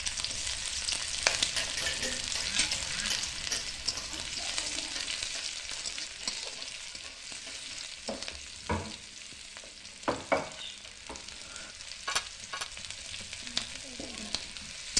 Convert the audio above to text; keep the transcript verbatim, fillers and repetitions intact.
(no speech)